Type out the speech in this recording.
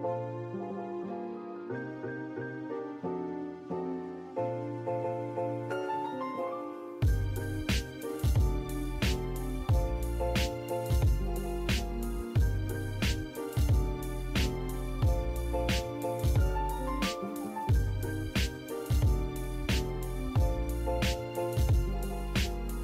(no speech)